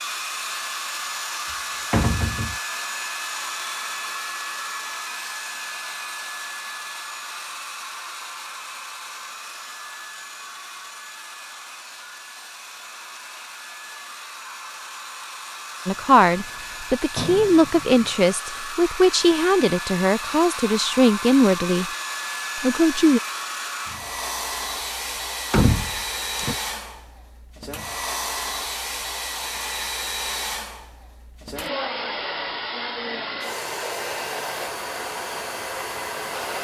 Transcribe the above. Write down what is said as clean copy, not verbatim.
A card, but the keen look of interest with which he handed it to her caused her to shrink inwardly.